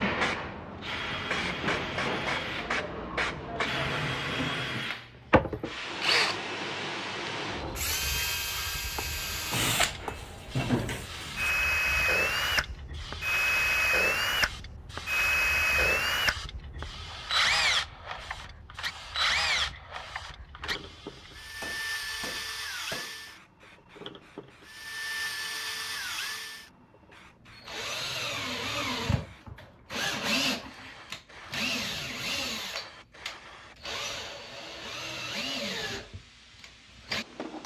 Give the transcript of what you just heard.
(no speech)